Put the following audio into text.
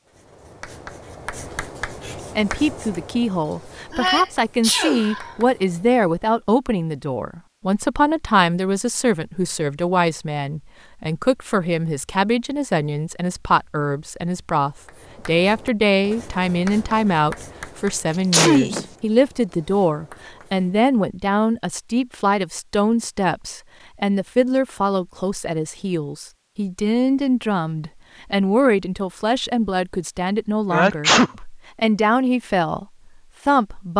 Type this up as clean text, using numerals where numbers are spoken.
and peep through the keyhole. Perhaps I can see what is there without opening the door. Once upon a time there was a servant who served a wise man, and cooked for him his cabbage and his onions and his pot herbs and his broth, day after day, time in and time out, for 7 years. He lifted the door, and then went down a steep flight of stone steps, and the fiddler followed close at his heels. He dinned and drummed, and worried until flesh and blood could stand it no longer. And down he fell, thump,